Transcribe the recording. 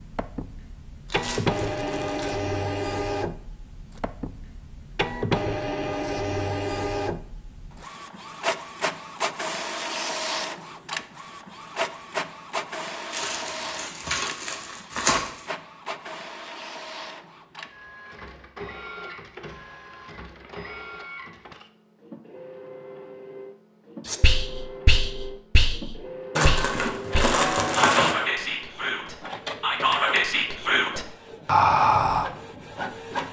(no speech)